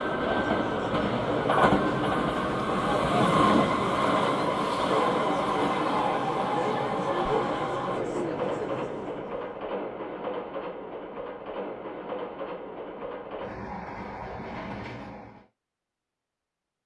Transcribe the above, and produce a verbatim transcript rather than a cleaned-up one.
(no speech)